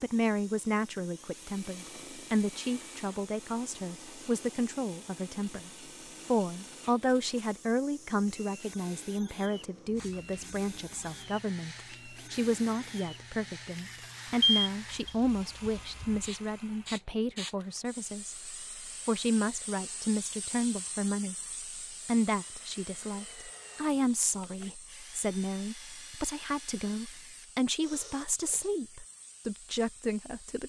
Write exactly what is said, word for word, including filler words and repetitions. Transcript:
But Mary was naturally quick-tempered, and the chief trouble they caused her was the control of her temper. For, although she had early come to recognize the imperative duty of this branch of self-government, she was not yet perfect in it, and now she almost wished Missus Redmond had paid her for her services, for she must write to Mister Turnbull for money, and that she disliked. "I am sorry," said Mary, "but I had to go, and she was fast asleep." Subjecting her to the